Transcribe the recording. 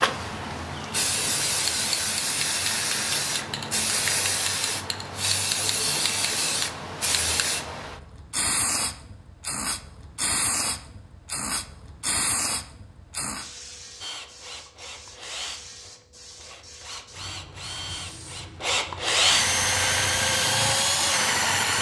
(no speech)